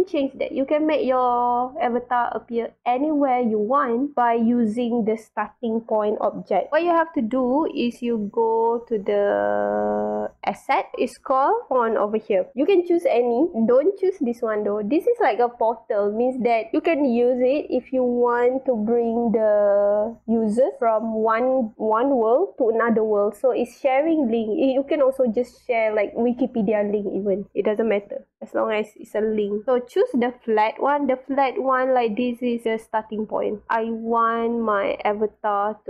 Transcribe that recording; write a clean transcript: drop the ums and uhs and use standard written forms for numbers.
change that. You can make your avatar appear anywhere you want by using the starting point object. What you have to do is you go to the asset. It's called font over here. You can choose any. Don't choose this one though. This is like a portal, means that you can use it if you want to bring the users from one world to another world. So it's sharing link. You can also just share like Wikipedia link even. It doesn't matter as long as it's a link. So choose the flat one. The flat one like this is the starting point. I want my avatar